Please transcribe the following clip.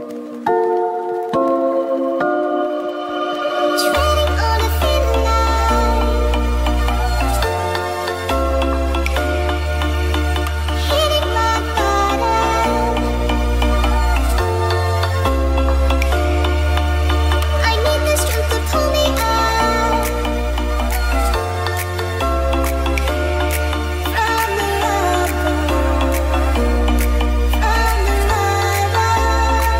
(no speech)